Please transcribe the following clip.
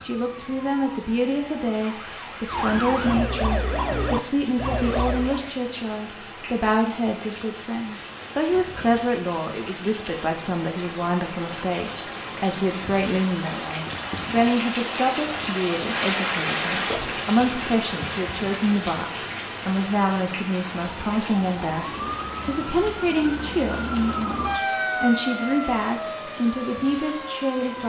She looked through them at the beauty of the day, the splendor of nature, the sweetness of the old English churchyard, the bowed heads of good friends. Though he was clever at law, it was whispered by some that he would wind up on the stage, as he had great learning that way. Granny had discovered, reared and educated him among professions who had chosen the bar, and was now one of Sydney's most promising young barristers. There was a penetrating chill in the image, and she drew back into the deepest shade of